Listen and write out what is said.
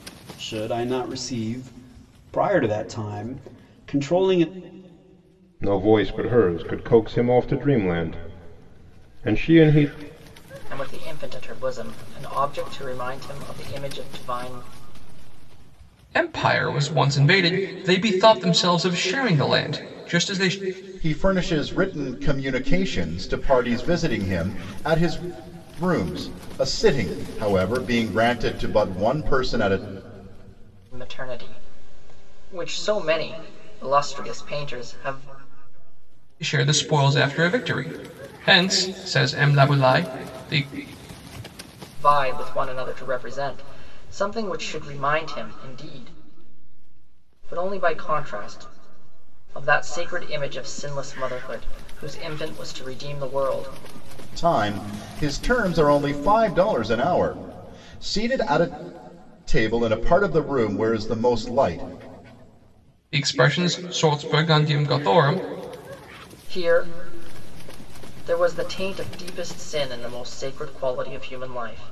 should I not receive, prior to that time, controlling it. No voice but hers could coax him off to dreamland. And she and he... And with the infant at her bosom, an object to remind him of the image of divine... Empire was once invaded, they bethought themselves of sharing the land, just as they... He furnishes written communications to parties visiting him at his rooms, a sitting, however, being granted to but one person at a... maternity, which so many illustrious painters have... share the spoils after a victory. Hence, says M. Laboulaye, the... vied with one another to represent, something which should remind him, indeed, but only by contrast, of that sacred image of sinless motherhood, whose infant was to redeem the world. Time, his terms are only $5 an hour. Seated at a table in a part of the room where is the most light. The expressions Sortsburgandium Gothorum. Here, there was the taint of deepest sin in the most sacred quality of human life.